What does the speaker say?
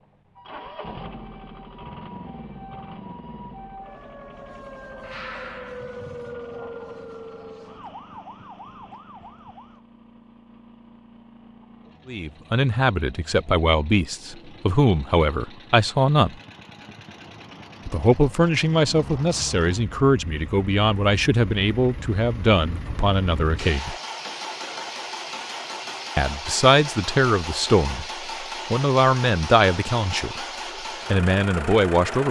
Leave uninhabited except by wild beasts, of whom, however, I saw none. The hope of furnishing myself with necessaries encouraged me to go beyond what I should have been able to have done upon another occasion. And besides the terror of the storm, one of our men died of the calenture, and a man and a boy washed over